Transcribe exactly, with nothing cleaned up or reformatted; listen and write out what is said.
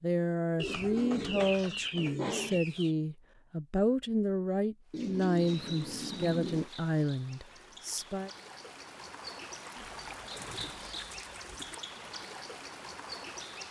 "There are three tall trees," said he, "about in the right line from Skeleton Island. Spy